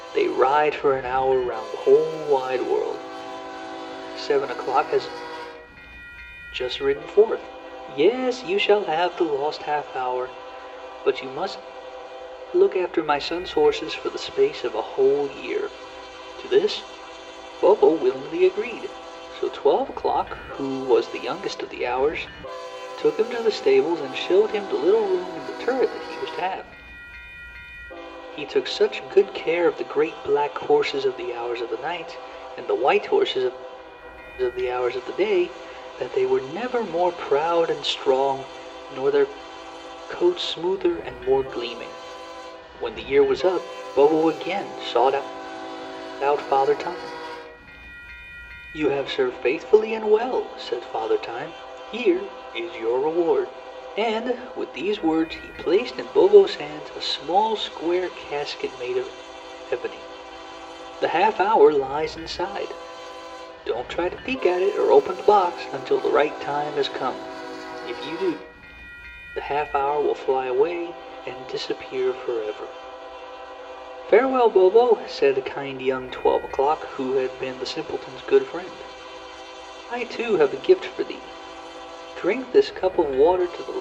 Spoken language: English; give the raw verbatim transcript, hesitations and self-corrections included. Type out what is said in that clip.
They ride for an hour around the whole wide world. Seven o'clock has just ridden forth. Yes, you shall have the lost half hour, but you must look after my son's horses for the space of a whole year. To this, Bobo willingly agreed. So twelve o'clock, who was the youngest of the hours, took him to the stables and showed him the little room in the turret that he was to have. He took such good care of the great black horses of the hours of the night and the white horses of, of the hours of the day that they were never more proud and strong, nor their coats smoother and more gleaming. When the year was up, Bobo again sought out Father Time. "You have served faithfully and well," said Father Time. "Here is your reward." And with these words he placed in Bobo's hands a small square casket made of ebony. "The half hour lies inside. Don't try to peek at it or open the box until the right time has come. If you do, the half hour will fly away and disappear forever." "Farewell, Bobo," said the kind young twelve o'clock, who had been the simpleton's good friend. "I too have a gift for thee. Drink this cup of water to the